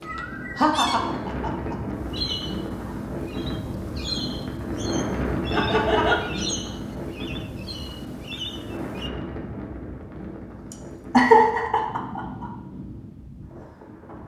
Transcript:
(no speech)